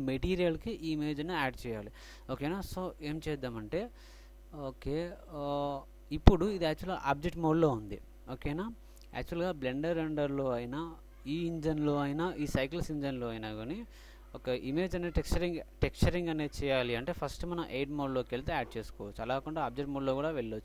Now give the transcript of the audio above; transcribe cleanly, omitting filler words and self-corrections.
మెటీరియల్కి ఈ ఇమేజ్ని యాడ్ చేయాలి. ఓకేనా. సో ఏం చేద్దామంటే ఓకే ఇప్పుడు ఇది యాక్చువల్గా ఆబ్జెక్ట్ మోడ్లో ఉంది. ఓకేనా. యాక్చువల్గా బ్లెండర్ రెండర్లో అయినా ఈ ఇంజన్లో అయినా ఈ సైక్లిస్ ఇంజన్లో అయినా కానీ ఒక ఇమేజ్ అనేది టెక్స్చరింగ్ అనేది చేయాలి అంటే ఫస్ట్ మనం ఎయిడ్ మోడ్లోకి వెళ్తే యాడ్ చేసుకోవచ్చు. అలా కాకుండా ఆబ్జెక్ట్ మోడ్లో కూడా వెళ్ళొచ్చు.